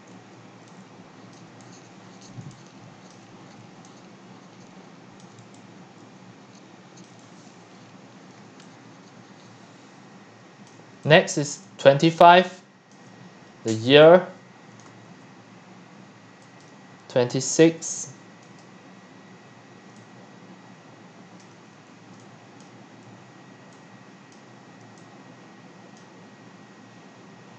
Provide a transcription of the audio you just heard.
Next is 25, the year, 26,